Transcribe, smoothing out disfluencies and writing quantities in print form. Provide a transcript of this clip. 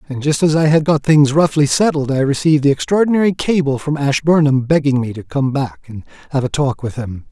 And just as I had got things roughly settled, I received the extraordinary cable from Ashburnham begging me to come back and have a talk with him.